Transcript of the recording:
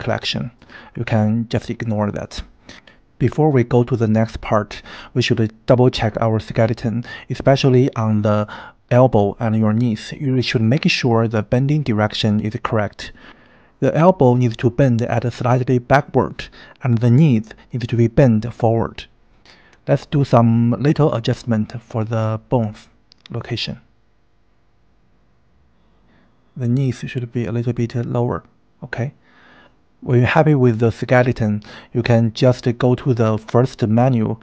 collection. You can just ignore that. Before we go to the next part, we should double check our skeleton, especially on the elbow and your knees. You should make sure the bending direction is correct. The elbow needs to bend at a slightly backward, and the knees need to be bent forward. Let's do some little adjustment for the bones location. The knees should be a little bit lower, okay? When you're happy with the skeleton, you can just go to the first menu